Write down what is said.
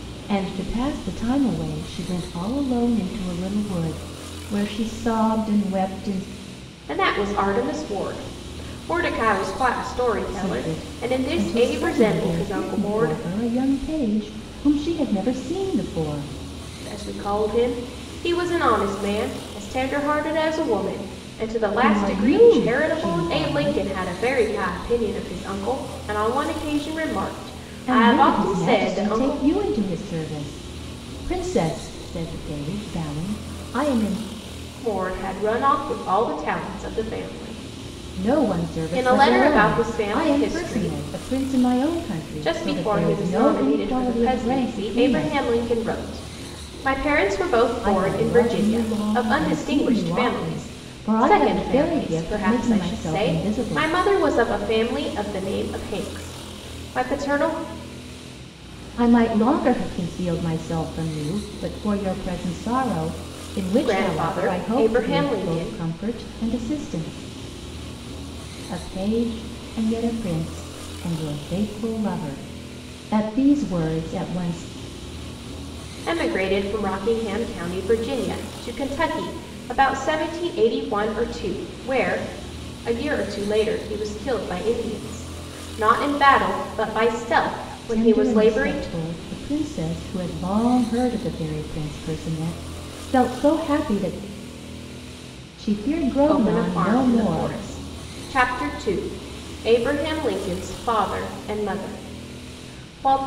And to pass the time away, she went all alone into a little wood, where she sobbed and wept and that was Artemus Ward. Mordecai was quite a storyteller, and in this Abe resembled his Uncle Mord. A young page whom she had never seen before. As we called him, he was an honest man, as tender-hearted as a woman, and to the last degree charitable. Abe Lincoln had a very high opinion of his uncle, and on one occasion remarked, "I have often said that Uncle..." "Take you into his service." "Princess," said the page, bowing, "I am in..." Mord had run off with all the talents of the family. "No one service." In a letter about his family history, a prince in my own country, just before he was nominated for the presidency, Abraham Lincoln wrote, "My parents were both born in Virginia, of undistinguished families. Second families, perhaps I should say. My mother was of a family of the name of Hanks. My paternal..." "I might longer have concealed myself from you, but for your present sorrow, in which, however, I hope Abraham to be both comfort and assistance. A page, and yet a prince, and your faithful lover." At these words, at once emigrated from Rockingham County, Virginia, to Kentucky, about 1781 or 2, where, a year or two later, he was killed by Indians, not in battle, but by stealth, when he was laboring. The princess, who had long heard of the fairy prince Percinet, felt so happy that she feared Grosvenor no more. Chapter 2. Abraham Lincoln's Father and Mother. While